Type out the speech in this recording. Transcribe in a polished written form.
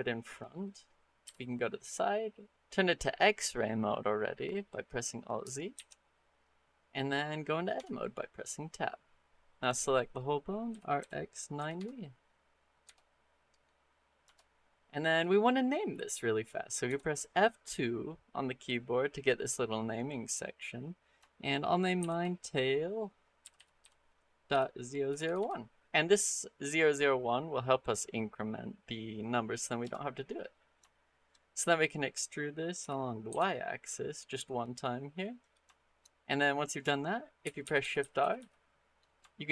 it in front. We can go to the side, turn it to X-ray mode already by pressing Alt-Z, and then go into edit mode by pressing Tab. Now select the whole bone, RX90. And then we want to name this really fast, so you press F2 on the keyboard to get this little naming section. And I'll name mine tail.001. And this 001 will help us increment the numbers so then we don't have to do it. So then we can extrude this along the y-axis just one time here. And then once you've done that, if you press Shift-R,